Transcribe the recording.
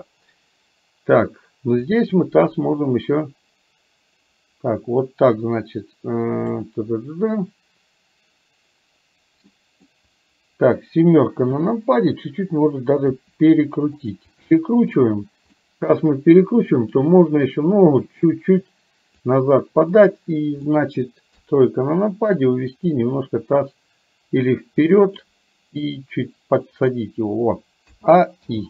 Так, ну здесь мы таз можем еще... Так, вот так, значит... Так, семерка на нампаде чуть-чуть может даже перекрутить. Перекручиваем. Раз мы перекручиваем, то можно еще ногу чуть-чуть назад подать. И, значит, тройка на нампаде увести немножко таз или вперед и чуть подсадить его. Вот. А, и.